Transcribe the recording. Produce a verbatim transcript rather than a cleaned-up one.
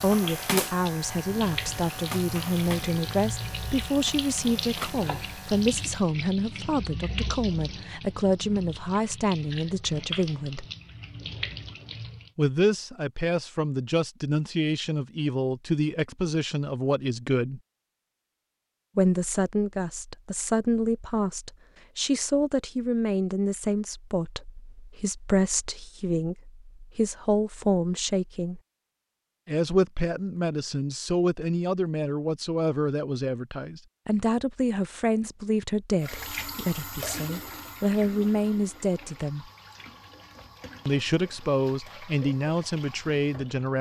Only a few hours had elapsed after reading her note and address before she received a call from Missus Home and her father, Doctor Coleman, a clergyman of high standing in the Church of England. With this, I pass from the just denunciation of evil to the exposition of what is good. When the sudden gust suddenly passed, she saw that he remained in the same spot, his breast heaving, his whole form shaking. As with patent medicines, so with any other matter whatsoever that was advertised. Undoubtedly her friends believed her dead. Let it be so. Let her remain as dead to them. They should expose and denounce and betray the generality